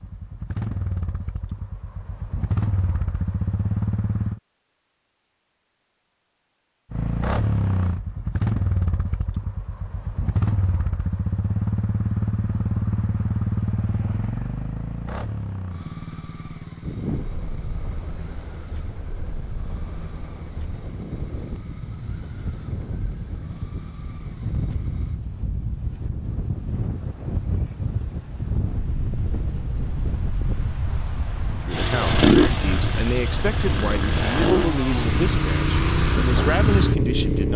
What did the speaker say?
through the house, and they expected Whitey to nibble the leaves of this branch, but his ravenous condition did